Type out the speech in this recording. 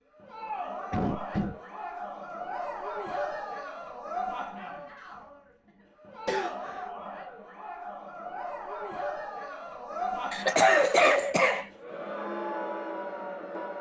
(no speech)